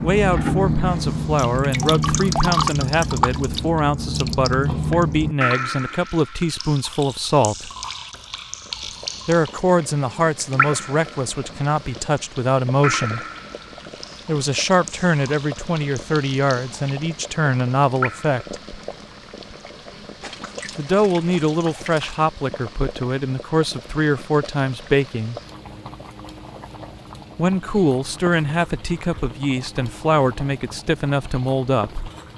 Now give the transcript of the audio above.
Weigh out 4 pounds of flour and rub 3.5 pounds of it with 4 ounces of butter, 4 beaten eggs, and a couple of teaspoons full of salt. There are chords in the hearts of the most reckless which cannot be touched without emotion. There was a sharp turn at every 20 or 30 yards, and at each turn a novel effect. The dough will need a little fresh hop liquor put to it in the course of 3 or 4 times baking. When cool, stir in half a teacup of yeast and flour to make it stiff enough to mold up.